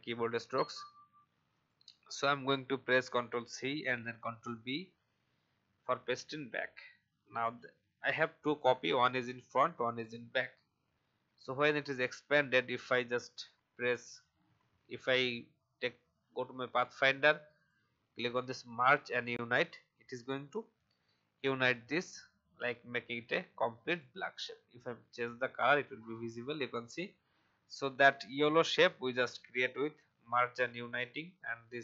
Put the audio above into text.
keyboard strokes. So I'm going to press Ctrl C and then Ctrl B for pasting back. Now I have two copy, one is in front, one is in back. So when it is expanded, if I just press, if I go to my Pathfinder, click on this merge and unite, it is going to unite this, like making it a complete black shape. If I change the color, it will be visible, you can see. So that yellow shape we just create with merge and uniting, and this